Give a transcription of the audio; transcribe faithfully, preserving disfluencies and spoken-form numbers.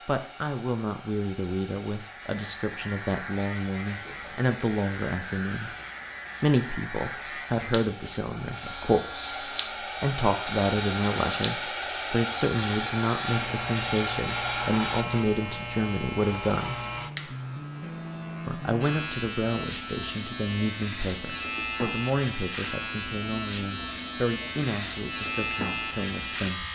But I will not weary the reader with a description of that long morning and of the longer afternoon. Many people had heard of the cylinder, of course, and talked about it in their leisure, but it certainly did not make the sensation that an ultimatum to Germany would have done. I went up to the railway station to get an evening paper, for the morning papers had contained only a very inaccurate description of the kiln of Sten.